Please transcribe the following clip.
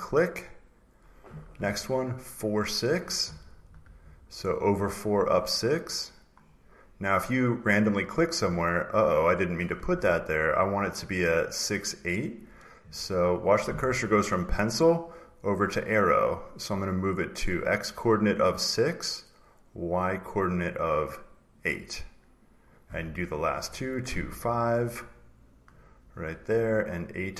click. Next one, 4, 6. So over 4, up 6. Now if you randomly click somewhere, I didn't mean to put that there. I want it to be a 6, 8. So watch the cursor goes from pencil over to arrow. So I'm going to move it to X coordinate of 6, Y coordinate of 8. And do the last 2, 2, 5, right there, and 8